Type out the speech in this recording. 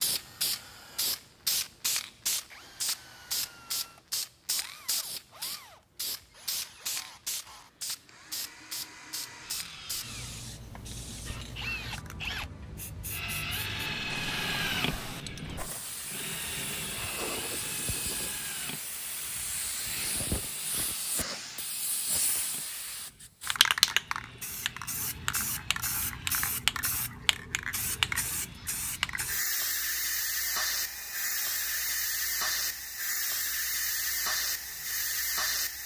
(no speech)